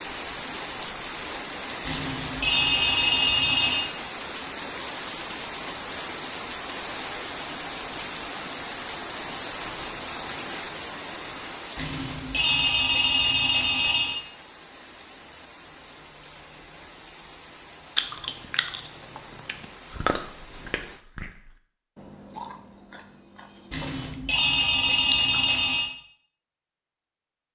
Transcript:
(no speech)